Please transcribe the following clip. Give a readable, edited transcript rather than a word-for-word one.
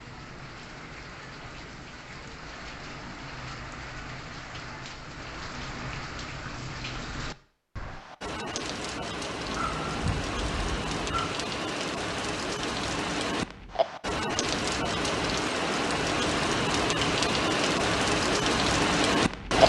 (no speech)